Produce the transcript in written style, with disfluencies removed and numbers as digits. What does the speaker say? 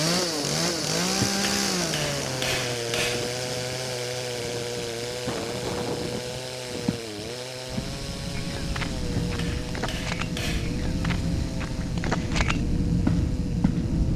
(no speech)